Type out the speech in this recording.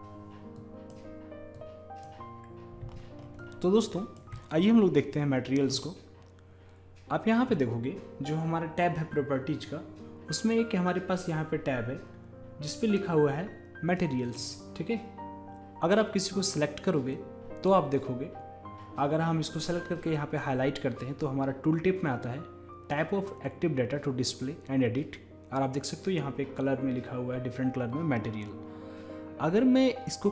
तो दोस्तों आइए हम लोग देखते हैं मटेरियल्स को। आप यहाँ पे देखोगे जो हमारा टैब है प्रॉपर्टीज का, उसमें एक हमारे पास यहाँ पे टैब है जिस पे लिखा हुआ है मटेरियल्स, ठीक है। अगर आप किसी को सिलेक्ट करोगे तो आप देखोगे, अगर हम इसको सेलेक्ट करके यहाँ पे हाईलाइट करते हैं तो हमारा टूल टिप में आता है type of active data to display and edit, और आप देख सकते हो यहाँ पे कलर में लिखा हुआ है डिफरेंट कलर में मटेरियल। अगर मैं इसको